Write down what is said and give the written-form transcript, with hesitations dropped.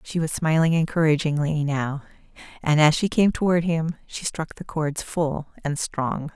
She was smiling encouragingly now, and as she came toward him, she struck the chords full and strong.